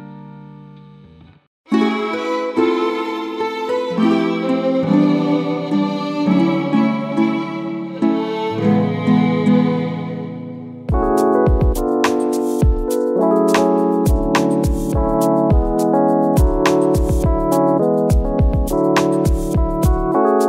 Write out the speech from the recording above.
(no speech)